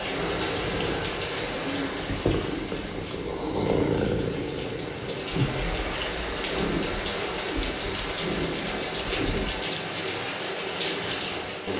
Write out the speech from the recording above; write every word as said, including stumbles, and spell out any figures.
(no speech)